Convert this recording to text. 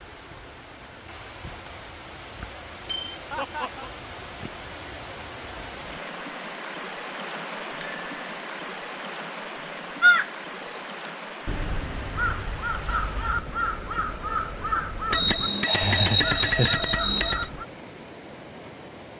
(no speech)